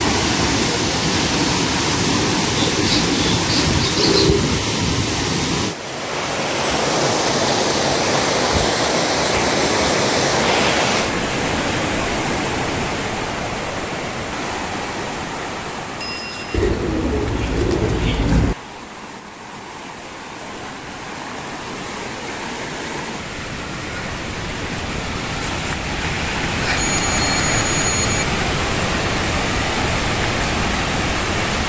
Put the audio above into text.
(no speech)